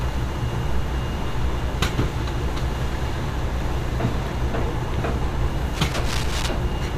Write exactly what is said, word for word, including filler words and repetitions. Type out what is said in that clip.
(no speech)